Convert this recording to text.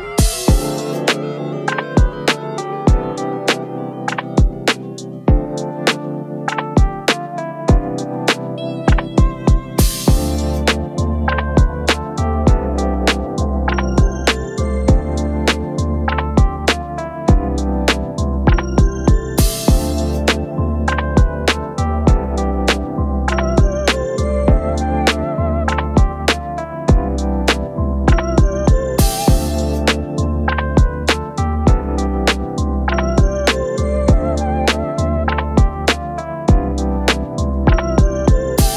(no speech)